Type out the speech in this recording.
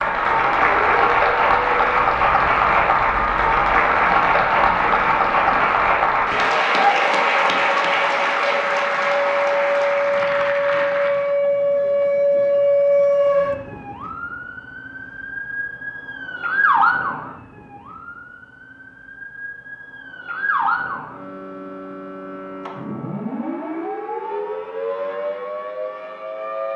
(no speech)